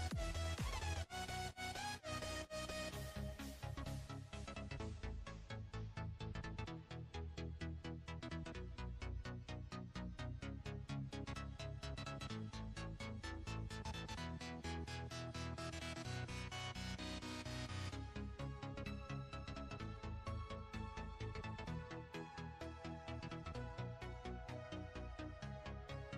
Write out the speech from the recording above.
(no speech)